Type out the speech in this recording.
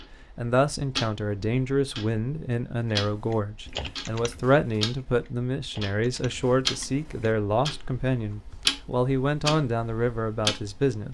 and thus encounter a dangerous wind in a narrow gorge, and was threatening to put the missionaries ashore to seek their lost companion. While he went on down the river about his business,